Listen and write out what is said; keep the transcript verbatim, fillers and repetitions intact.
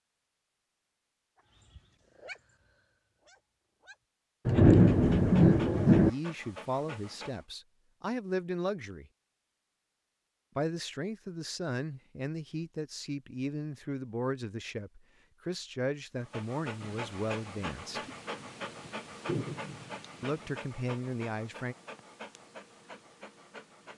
Ye should follow his steps. I have lived in luxury. By the strength of the sun and the heat that seeped even through the boards of the ship, Chris judged that the morning was well advanced. Looked her companion in the eyes frankly.